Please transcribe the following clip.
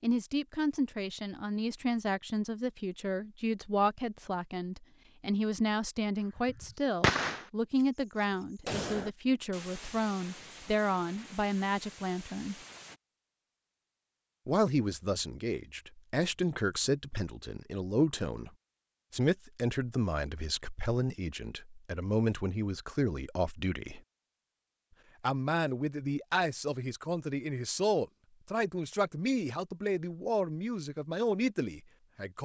In his deep concentration on these transactions of the future, Jude's walk had slackened, and he was now standing quite still, looking at the ground as though the future were thrown thereon by a magic lantern. While he was thus engaged, Ashton-Kirk said to Pendleton in a low tone, "Smith entered the mind of his Capellan agent at a moment when he was clearly off duty. A man with the ice of his country in his soul tried to instruct me how to play the war music of my own Italy. I